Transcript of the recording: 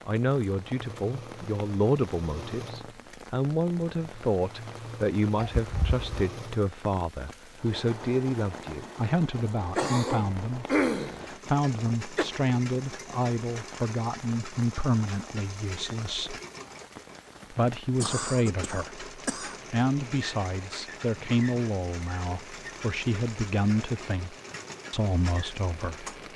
I know your dutiful, your laudable motives, and one would have thought that you might have trusted to a father who so dearly loved you. I hunted about and found them stranded, idle, forgotten, and permanently useless. But he was afraid of her, and besides, there came a lull now, for she had begun to think it's almost over.